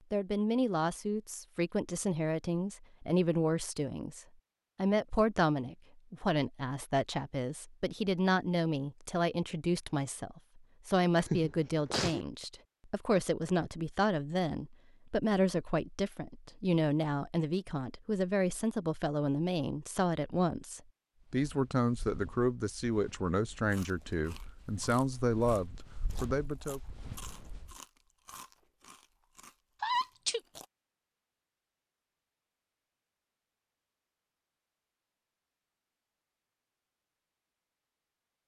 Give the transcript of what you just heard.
There had been many lawsuits, frequent disinheritings, and even worse doings. I met poor Dominic. What an ass that chap is. But he did not know me till I introduced myself, so I must be a good deal changed. Of course, it was not to be thought of then, but matters are quite different, you know now, and the Vicomte, who was a very sensible fellow in the main, saw it at once. These were tones that the crew of the Sea Witch were no stranger to, and sounds they loved, for they betokened.